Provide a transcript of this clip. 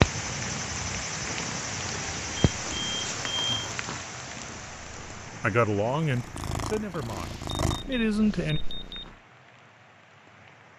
I got along and said never mind. It isn't any...